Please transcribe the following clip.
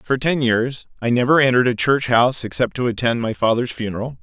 For 10 years, I never entered a church house except to attend my father's funeral.